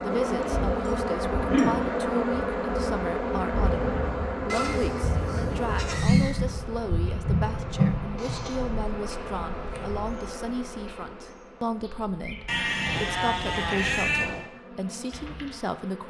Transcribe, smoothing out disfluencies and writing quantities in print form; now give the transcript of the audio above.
The visits of hostess were confined to a week in the summer or autumn. Long weeks dragged almost as slowly as the bath chair in which the old man was drawn along the sunny seafront. Along the promenade, it stopped at the first shelter, and seating himself in the corner